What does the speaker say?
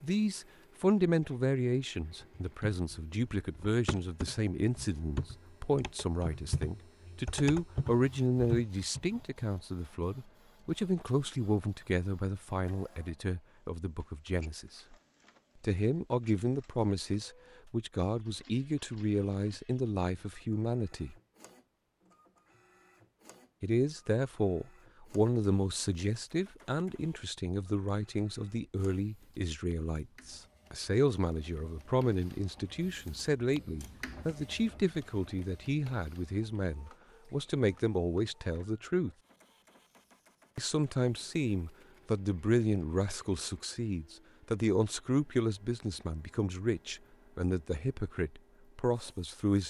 These fundamental variations, the presence of duplicate versions of the same incidents, point, some writers think, to two originally distinct accounts of the flood, which have been closely woven together by the final editor of the book of Genesis. To him are given the promises which God was eager to realize in the life of humanity. It is, therefore, one of the most suggestive and interesting of the writings of the early Israelites. A sales manager of a prominent institution said lately that the chief difficulty that he had with his men was to make them always tell the truth. It sometimes seems that the brilliant rascal succeeds, that the unscrupulous businessman becomes rich, and that the hypocrite prospers through his